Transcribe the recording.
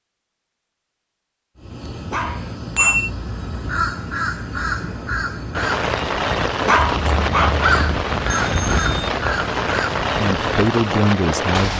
And fatal blunders have